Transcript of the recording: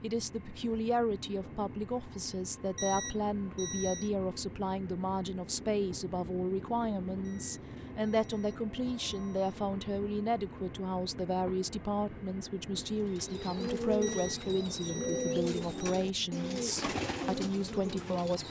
It is the peculiarity of public offices that they are planned with the idea of supplying the margin of space above all requirements, and that on their completion they are found wholly inadequate to house the various departments which mysteriously come into progress coincident with the building operations. Item news 24 hours